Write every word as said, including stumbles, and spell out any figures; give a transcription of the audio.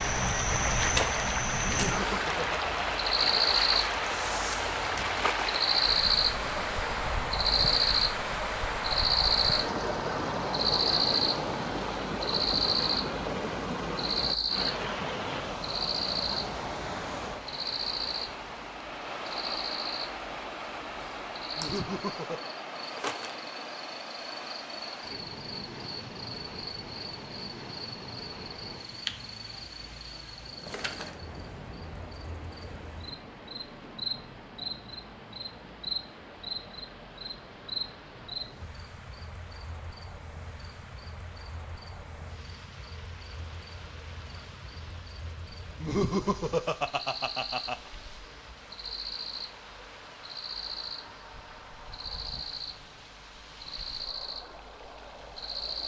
(no speech)